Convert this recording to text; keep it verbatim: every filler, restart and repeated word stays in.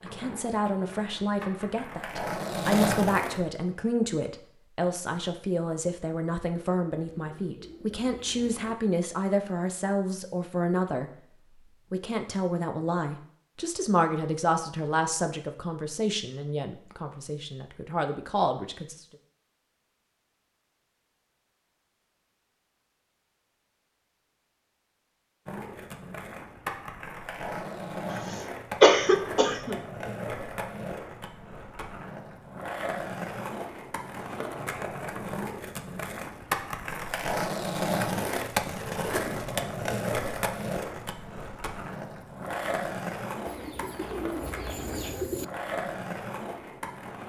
I can't set out on a fresh life and forget that. I must go back to it and cling to it, else I shall feel as if there were nothing firm beneath my feet. We can't choose happiness either for ourselves or for another. We can't tell where that will lie. Just as Margaret had exhausted her last subject of conversation, and yet conversation that could hardly be called, which consisted